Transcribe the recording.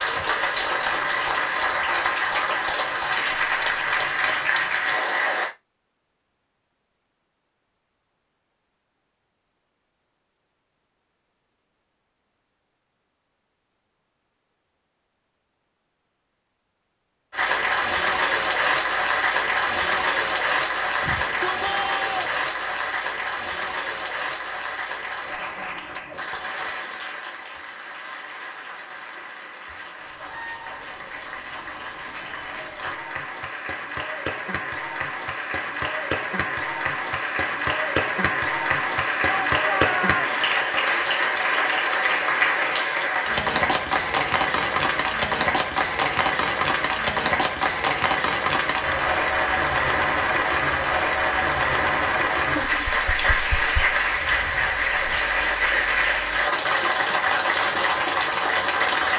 (no speech)